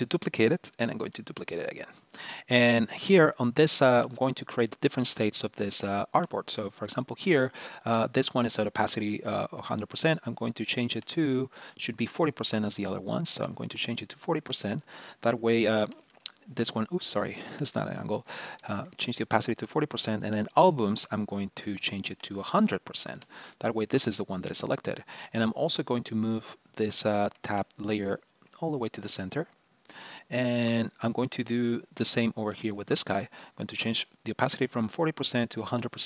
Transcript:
to duplicate it, and I'm going to duplicate it again. And here on this, I'm going to create different states of this artboard. So for example, here, this one is at opacity 100%. I'm going to change it to, should be 40% as the other one. So I'm going to change it to 40%. That way, this one, oops, sorry, it's not an angle. Change the opacity to 40%, and then albums, I'm going to change it to 100%. That way, this is the one that is selected. And I'm also going to move this tab layer all the way to the center. And I'm going to do the same over here with this guy. I'm going to change the opacity from 40% to 100%.